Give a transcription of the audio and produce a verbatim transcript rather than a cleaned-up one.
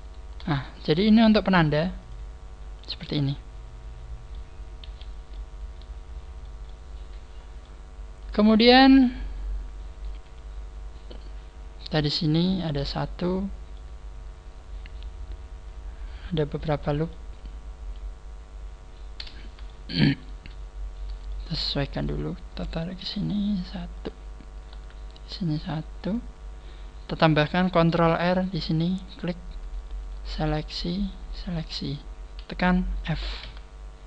Nah, jadi ini untuk penanda seperti ini. Kemudian tadi sini ada satu, ada beberapa loop. Kita sesuaikan dulu, kita tarik ke sini satu, di sini satu, kita tambahkan Ctrl R di sini, klik, seleksi, seleksi, tekan F.